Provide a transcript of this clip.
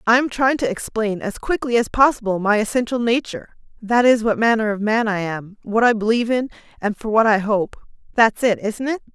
I'm trying to explain as quickly as possible my essential nature. That is what manner of man I am, what I believe in, and for what I hope. That's it, isn't it?